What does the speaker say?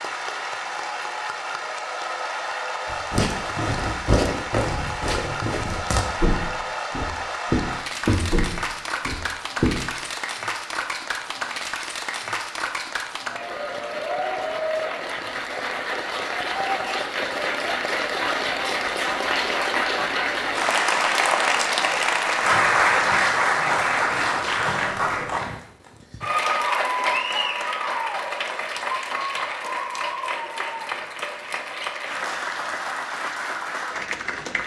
(no speech)